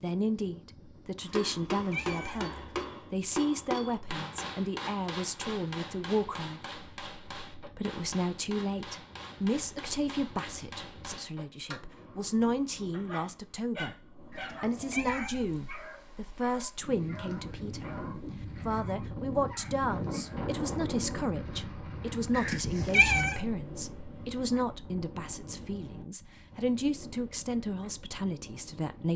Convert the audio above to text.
Then indeed, the tradition gallantly upheld, they seized their weapons and the air was torn with the war cry. But it was now too late. Miss Octavia Bassett, says her ladyship, was 19 last October, and it is now June. The first twin came to Peter. Father, we want to dance. It was not his courage. It was not his engaging appearance. It was not in the Bassett's feelings had induced her to extend her hospitalities to that